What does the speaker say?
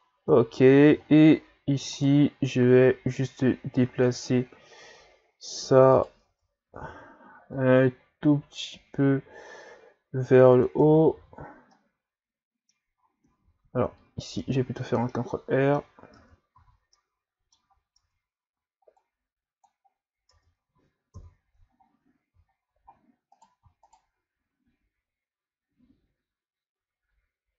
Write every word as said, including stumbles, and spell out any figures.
Ok, et ici, je vais juste déplacer ça un tout petit peu vers le haut. Alors, ici, je vais plutôt faire un contrôle R.